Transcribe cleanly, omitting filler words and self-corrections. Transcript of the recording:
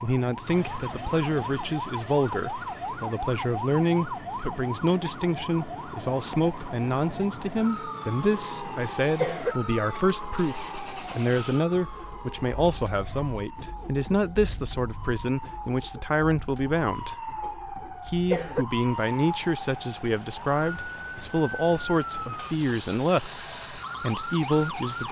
Will he not think that the pleasure of riches is vulgar, while the pleasure of learning, if it brings no distinction, is all smoke and nonsense to him? Then this, I said, will be our first proof, and there is another which may also have some weight. And is not this the sort of prison in which the tyrant will be bound? He, who being by nature such as we have described, is full of all sorts of fears and lusts, and evil is the